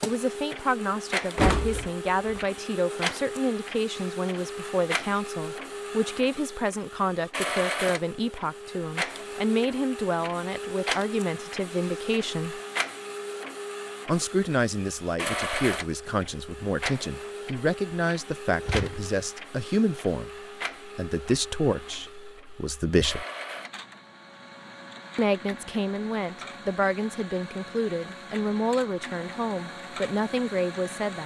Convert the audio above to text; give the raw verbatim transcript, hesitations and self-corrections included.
It was a faint prognostic of that hissing gathered by Tito from certain indications when he was before the council, which gave his present conduct the character of an epoch to him, and made him dwell on it with argumentative vindication. On scrutinizing this light, which appeared to his conscience with more attention, he recognized the fact that it possessed a human form, and that this torch was the bishop. Magnates came and went, the bargains had been concluded, and Romola returned home, but nothing grave was said that